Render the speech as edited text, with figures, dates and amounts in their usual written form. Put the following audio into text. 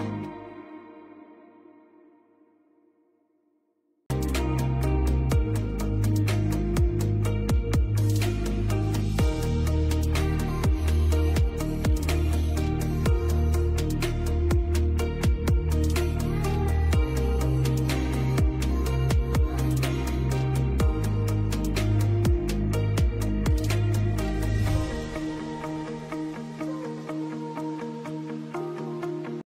(no speech)